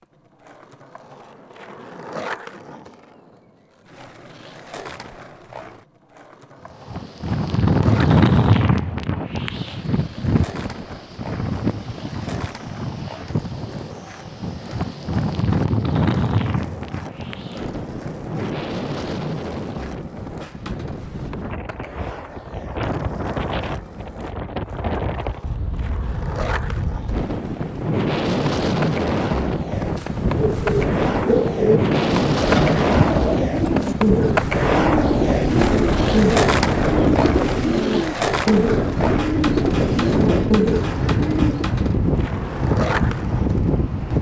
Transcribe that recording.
(no speech)